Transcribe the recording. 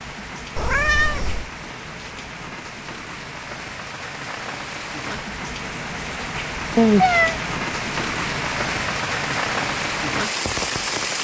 (no speech)